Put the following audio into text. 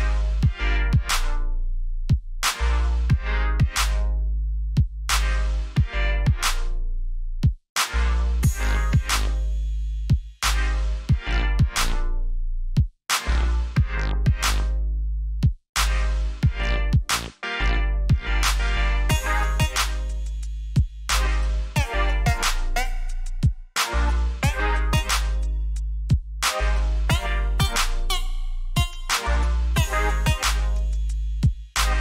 (no speech)